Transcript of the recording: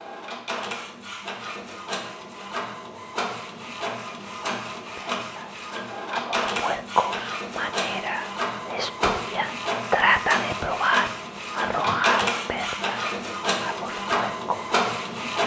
Hueco su manera, estudia, trata de probar, arrojar perlas a los huecos.